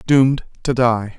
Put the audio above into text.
doomed to die.